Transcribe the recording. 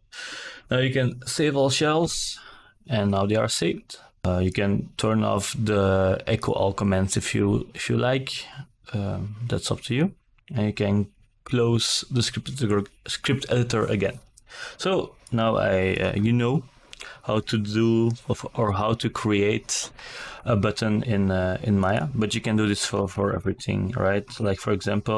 Now you can save all shells, and now they are saved. You can turn off the echo all commands if you like. That's up to you. And you can close the script editor again. So now you know how to do or how to create a button in Maya, but you can do this for everything, right? Like for example,